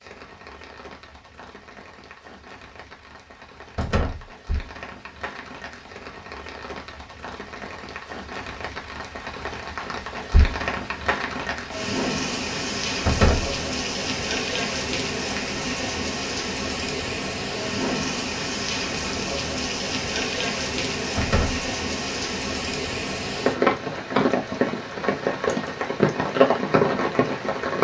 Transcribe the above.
(no speech)